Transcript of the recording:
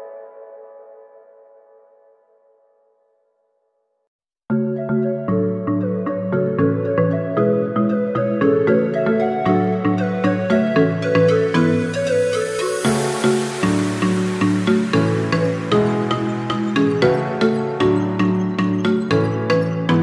(no speech)